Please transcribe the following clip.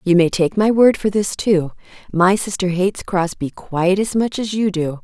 You may take my word for this, too. My sister hates Crosby quite as much as you do.